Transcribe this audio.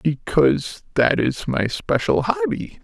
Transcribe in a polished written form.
because that is my special hobby.